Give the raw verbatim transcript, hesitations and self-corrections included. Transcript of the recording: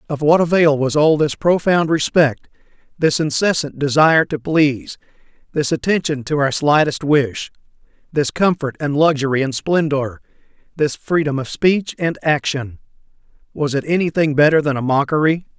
Of what avail was all this profound respect, this incessant desire to please, this attention to our slightest wish, this comfort and luxury and splendor, this freedom of speech and action? Was it anything better than a mockery?